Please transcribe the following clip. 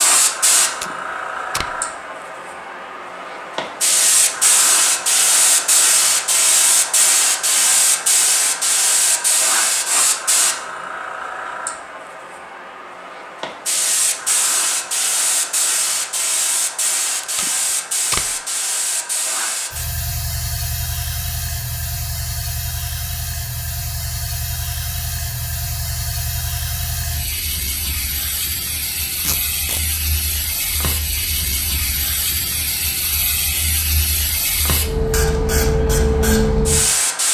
(no speech)